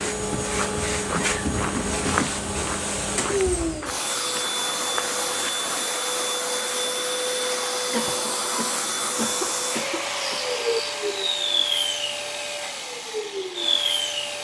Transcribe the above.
(no speech)